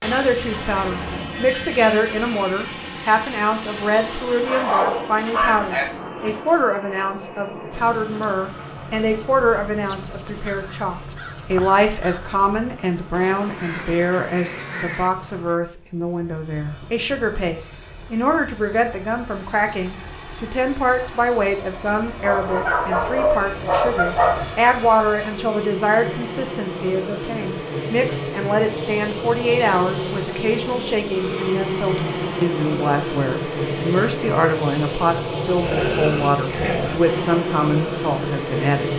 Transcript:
another tooth powder. Mix together in a mortar ½ ounce of red Peruvian bark finely powdered, ¼ ounce of powdered myrrh, and ¼ ounce of prepared chalk. A life as common and brown and bare as the box of earth in the window there. A sugar paste. In order to prevent the gum from cracking, to 10 parts by weight of gum arabic and 3 parts of sugar, add water until the desired consistency is obtained. Mix and let it stand 48 hours with occasional shaking and then filter. In glassware. Immerse the article in a pot filled with cold water to which some common salt has been added.